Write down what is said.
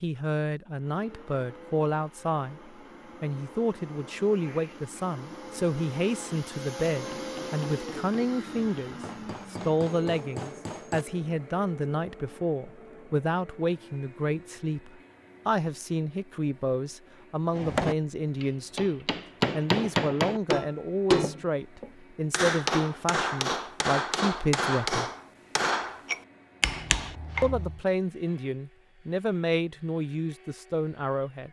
He heard a night bird call outside, and he thought it would surely wake the sun. So he hastened to the bed, and with cunning fingers stole the leggings, as he had done the night before, without waking the great sleeper. I have seen hickory bows among the Plains Indians too, and these were longer and always straight, instead of being fashioned like Cupid's weapon. For that the Plains Indian never made nor used the stone arrowhead.